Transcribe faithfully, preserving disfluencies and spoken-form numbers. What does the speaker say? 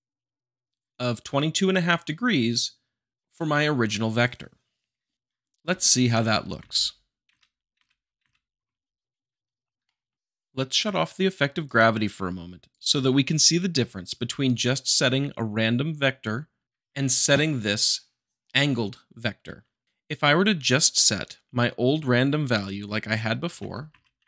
of twenty-two and a half degrees for my original vector. Let's see how that looks. Let's shut off the effect of gravity for a moment so that we can see the difference between just setting a random vector and setting this angled vector. If I were to just set my old random value like I had before,